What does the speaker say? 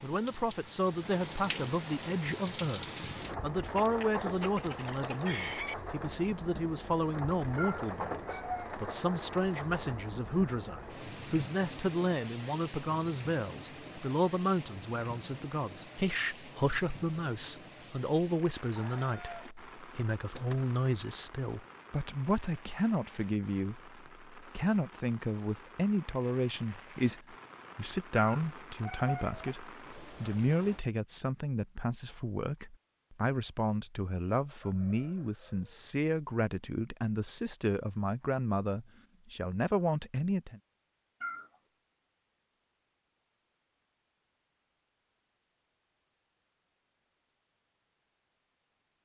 But when the prophets saw that they had passed above the edge of earth, and that far away to the north of them lay the moon, he perceived that he was following no mortal birds, but some strange messengers of Hudrazai, whose nest had lain in one of Pegana's vales, below the mountains whereon sit the gods. Hish husheth the mouse, and all the whispers in the night. He maketh all noises still. But what I cannot forgive you, cannot think of with any toleration, is... You sit down to your tiny basket, and demurely take out something that passes for work. I respond to her love for me with sincere gratitude, and the sister of my grandmother shall never want any attention.